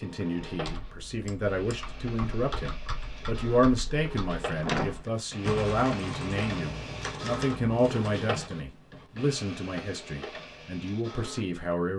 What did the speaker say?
continued he, perceiving that I wished to interrupt him. But you are mistaken, my friend, if thus you will allow me to name you. Nothing can alter my destiny. Listen to my history, and you will perceive how